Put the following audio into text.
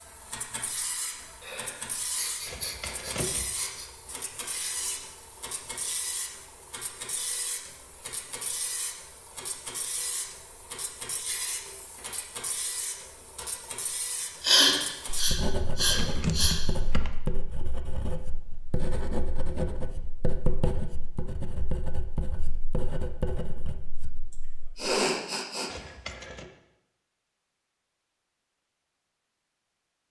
(no speech)